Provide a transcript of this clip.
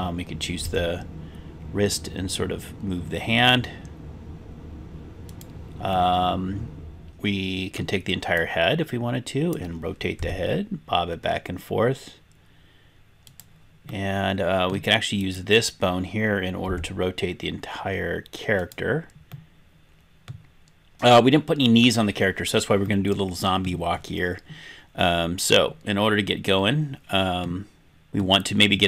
We can choose the wrist and sort of move the hand. We can take the entire head if we wanted to and rotate the head, bob it back and forth. And we can actually use this bone here in order to rotate the entire character. We didn't put any knees on the character, so that's why we're going to do a little zombie walk here. So in order to get going, we want to maybe get